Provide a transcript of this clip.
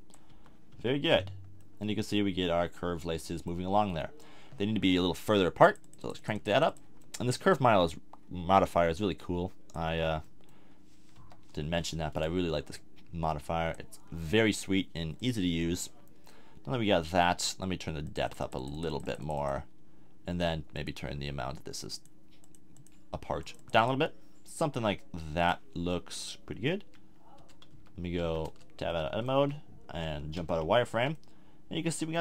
Very good. And you can see we get our curved laces moving along there. They need to be a little further apart, so let's crank that up. And this curve modifier is really cool. I didn't mention that, but I really like this modifier. It's very sweet and easy to use. Now that we got that, let me turn the depth up a little bit more, and then maybe turn the amount that this is apart down a little bit. Something like that looks pretty good. Let me go tab out of edit mode and jump out of wireframe, and you can see we got